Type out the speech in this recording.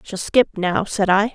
"Shall skip now," said I.